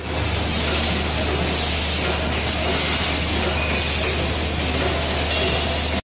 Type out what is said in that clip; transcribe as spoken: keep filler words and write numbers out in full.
(no speech)